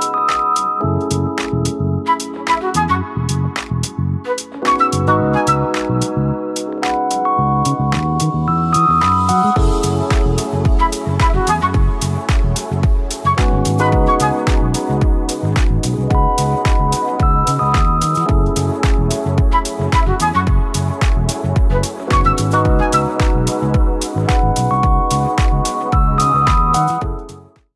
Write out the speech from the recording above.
(no speech)